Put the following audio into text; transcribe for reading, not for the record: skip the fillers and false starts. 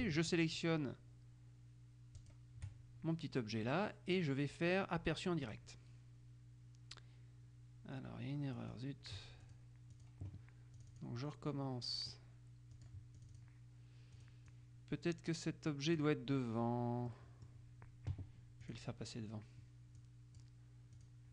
je sélectionne mon petit objet là et je vais faire aperçu en direct. Alors il y a une erreur, zut. Donc je recommence. Peut-être que cet objet doit être devant. Je vais le faire passer devant.